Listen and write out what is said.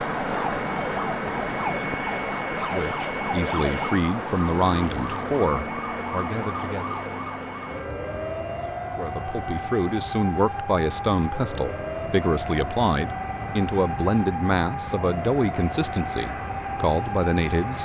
which, easily freed from the rind and core, are gathered together, where the pulpy fruit is soon worked by a stone pestle, vigorously applied, into a blended mass of a doughy consistency, called by the natives